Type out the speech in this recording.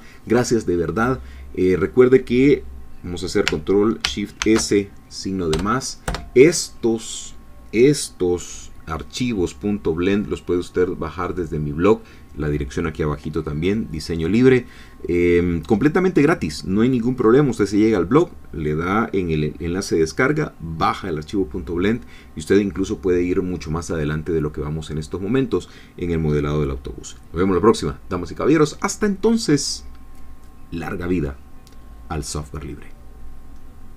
Gracias de verdad. Recuerde que vamos a hacer control shift S, signo de más. Estos archivos .blend los puede usted bajar desde mi blog, la dirección aquí abajito también, diseño libre, completamente gratis, no hay ningún problema. Usted se llega al blog, le da en el enlace de descarga, baja el archivo .blend y usted incluso puede ir mucho más adelante de lo que vamos en estos momentos en el modelado del autobús. Nos vemos la próxima, damas y caballeros. Hasta entonces, larga vida al software libre.